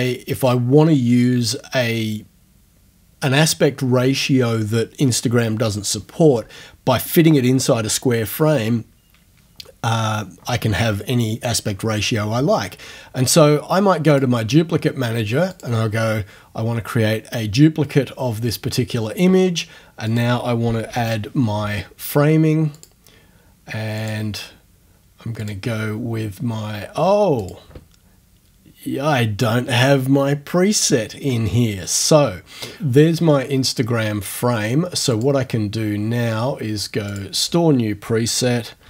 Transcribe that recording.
if I want to use an aspect ratio that Instagram doesn't support, by fitting it inside a square frame, I can have any aspect ratio I like. And so I might go to my duplicate manager and I'll go, I want to create a duplicate of this particular image. And now I want to add my framing, and I'm going to go with my, oh, I don't have my preset in here. So there's my Instagram frame. So what I can do now is go store new preset.